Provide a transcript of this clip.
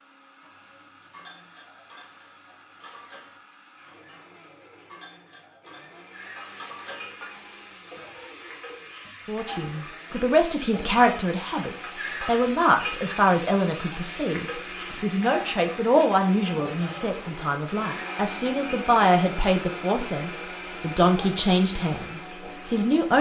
Fortune put the rest of his character and habits. They were marked, as far as Elinor could perceive, with no traits at all unusual in his sex and time of life. As soon as the buyer had paid the 4 cents, the donkey changed hands. His new